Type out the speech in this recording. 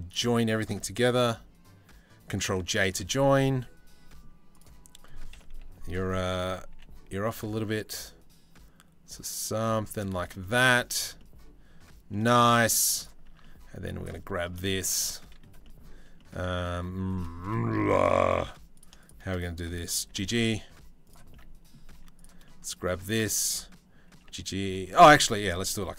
join everything together. Control J to join. You're off a little bit. So something like that. Nice. And then we're going to grab this. How are we going to do this? GG. Let's grab this. GG. Oh, actually, yeah, let's do it like